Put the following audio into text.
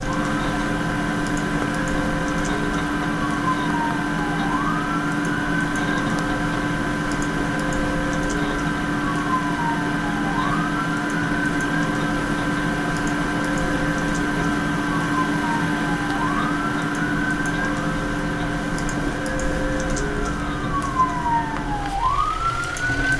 (no speech)